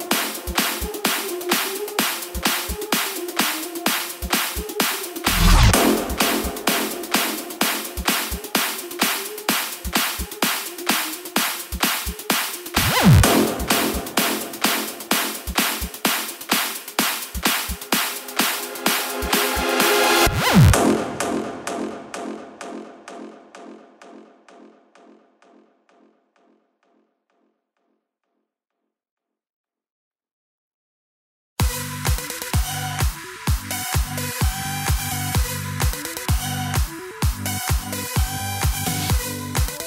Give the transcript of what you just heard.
(no speech)